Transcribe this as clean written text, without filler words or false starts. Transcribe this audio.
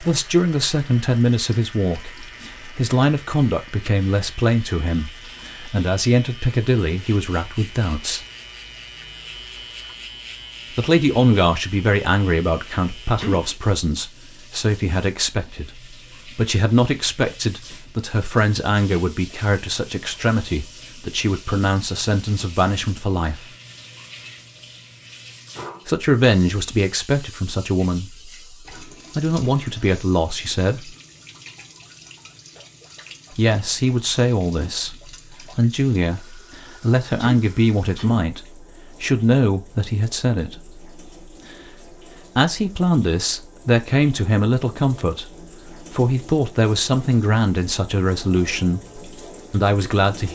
Thus, during the second 10 minutes of his walk, his line of conduct became less plain to him, and as he entered Piccadilly he was racked with doubts. That Lady Ongar should be very angry about Count Pateroff's presence, Sophie had expected, but she had not expected that her friend's anger would be carried to such extremity that she would pronounce a sentence of banishment for life. Such revenge was to be expected from such a woman. "I do not want you to be at a loss," she said. Yes, he would say all this, and Julia, let her anger be what it might, should know that he had said it. As he planned this, there came to him a little comfort, for he thought there was something grand in such a resolution, and I was glad to